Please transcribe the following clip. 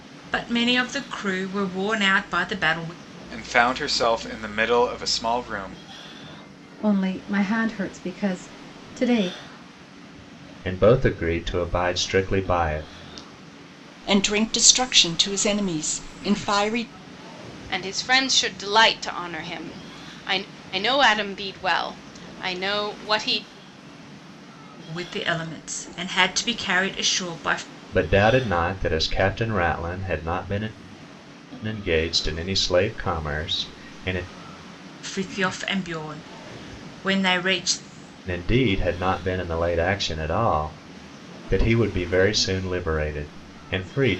But many of the crew were worn out by the battle and found herself in the middle of a small room. Only my hand hurts because today... And both agreed to abide strictly by it. And drink destruction to his enemies in fiery... And his friends should delight to honor him. I know Adam Bede well. I know what he... with the elements, and had to be carried ashore by... But doubted not that as Captain Rattlin had not been engaged in any slave commerce, and it... Frithiof and Bjorn, when they reached... And indeed had not been in the late action at all, that he would be very soon liberated, and free